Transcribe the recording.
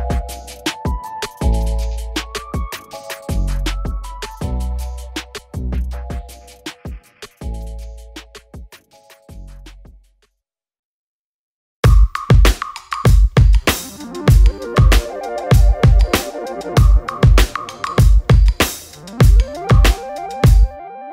(no speech)